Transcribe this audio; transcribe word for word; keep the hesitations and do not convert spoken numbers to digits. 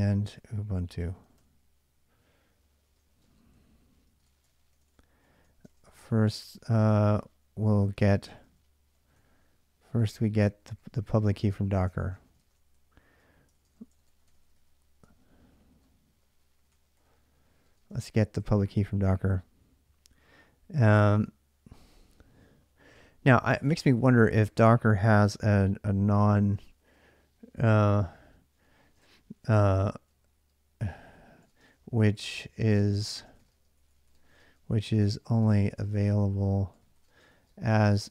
and Ubuntu. First, uh, we'll get, first we get the, the public key from Docker. Let's get the public key from Docker. Um, now, it makes me wonder if Docker has a, a non, uh, uh, which is, which is only available as